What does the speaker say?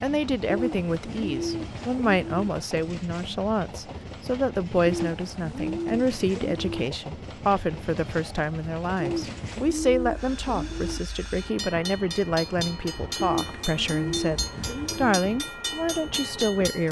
and they did everything with ease, one might almost say with nonchalance, so that the boys noticed nothing, and received education, often for the first time in their lives. "We say let them talk," persisted Ricky, "but I never did like letting people talk," Pressure said. "Darling, why don't you still wear earrings?"